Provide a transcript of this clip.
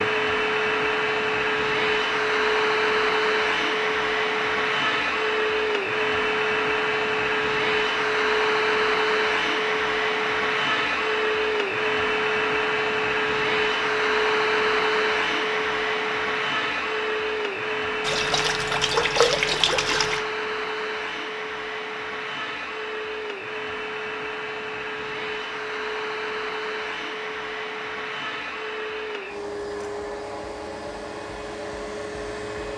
(no speech)